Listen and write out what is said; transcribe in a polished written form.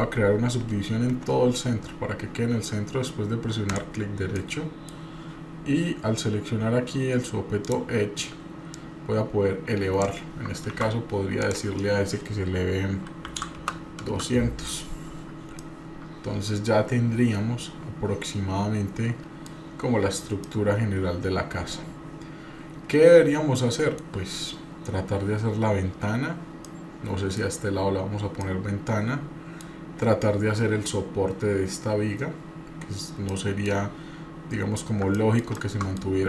a crear una subdivisión en todo el centro para que quede en el centro después de presionar clic derecho, y al seleccionar aquí el sujeto Edge voy a poder elevarlo. En este caso podría decirle a ese que se eleve 200. Entonces ya tendríamos aproximadamente como la estructura general de la casa. ¿Qué deberíamos hacer? Pues tratar de hacer la ventana. No sé si a este lado le vamos a poner ventana. Tratar de hacer el soporte de esta viga, que no sería, digamos, como lógico que se mantuviera